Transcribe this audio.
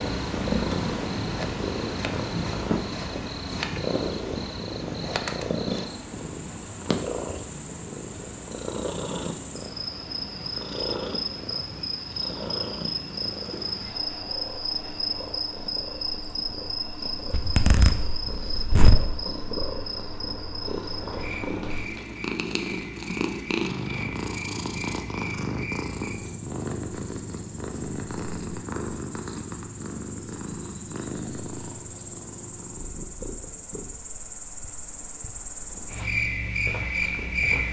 (no speech)